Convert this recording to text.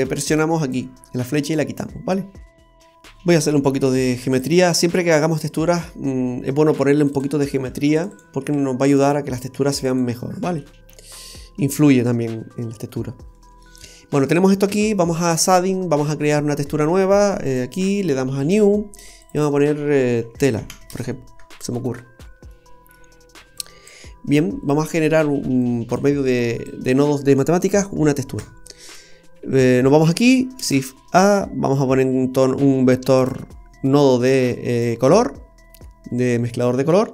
presionamos aquí en la flecha y la quitamos, ¿vale? Voy a hacer un poquito de geometría. Siempre que hagamos texturas es bueno ponerle un poquito de geometría porque nos va a ayudar a que las texturas se vean mejor, ¿vale? Influye también en las texturas. Bueno, tenemos esto aquí, vamos a shading, vamos a crear una textura nueva. Aquí le damos a new y vamos a poner tela, por ejemplo, se me ocurre. Bien, vamos a generar por medio de nodos de matemáticas una textura. Nos vamos aquí, Shift A, vamos a poner un vector nodo de color, de mezclador de color.